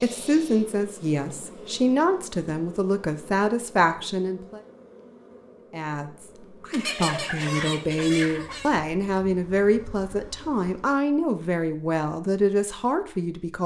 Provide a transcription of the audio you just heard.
If Susan says yes, she nods to them with a look of satisfaction and play. Adds, I thought they would obey me. Play and having a very pleasant time. I know very well that it is hard for you to be called